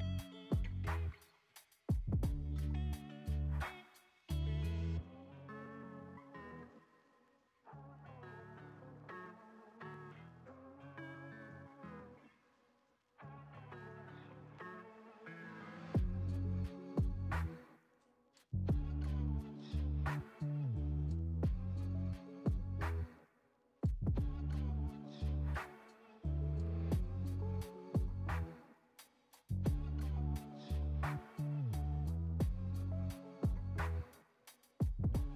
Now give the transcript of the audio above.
(no speech)